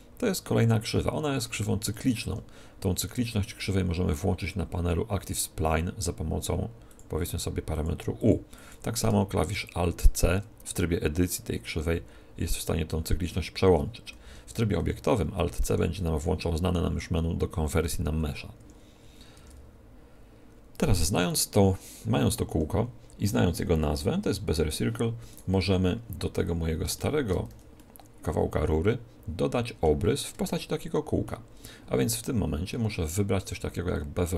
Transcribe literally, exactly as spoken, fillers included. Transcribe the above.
To jest kolejna krzywa. Ona jest krzywą cykliczną. Tą cykliczność krzywej możemy włączyć na panelu Active Spline za pomocą, powiedzmy sobie, parametru U. Tak samo klawisz Alt C w trybie edycji tej krzywej jest w stanie tą cykliczność przełączyć. W trybie obiektowym Alt C będzie nam włączał znane nam już menu do konwersji na mesha. Teraz znając to, mając to kółko i znając jego nazwę, to jest Bezier Circle, możemy do tego mojego starego kawałka rury dodać obrys w postaci takiego kółka. A więc w tym momencie muszę wybrać coś takiego jak Bevel